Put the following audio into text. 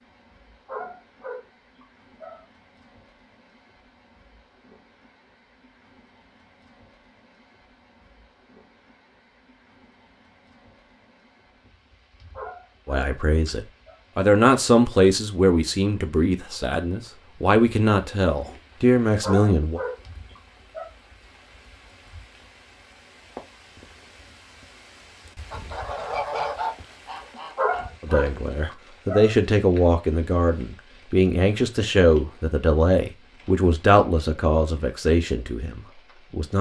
Why I praise it. Are there not some places where we seem to breathe sadness? Why we cannot tell. Dear Maximilian, Danglars, that they should take a walk in the garden, being anxious to show that the delay, which was doubtless a cause of vexation to him, was not